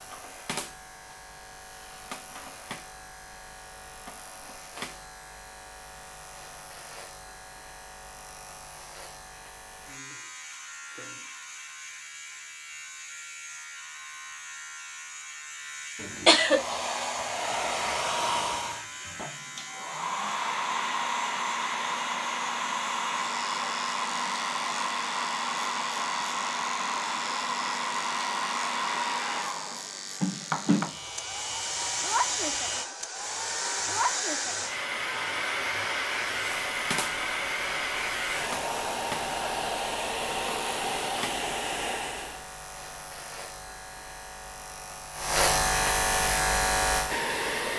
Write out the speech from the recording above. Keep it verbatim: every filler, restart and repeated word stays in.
(no speech)